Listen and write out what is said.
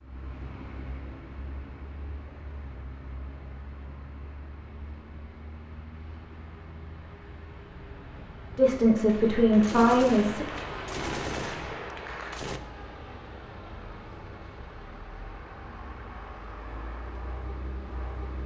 Distance of between 5 and 6.